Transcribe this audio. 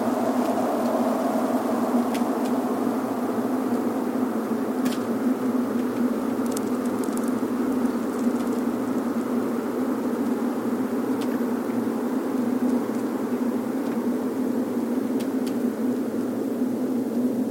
(no speech)